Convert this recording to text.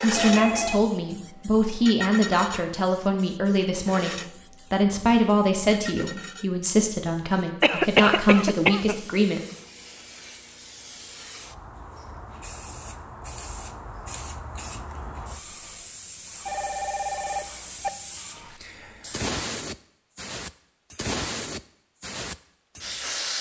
Mr. Max told me, both he and the doctor telephoned me early this morning, that in spite of all they said to you, you insisted on coming and could not come to the weakest agreement.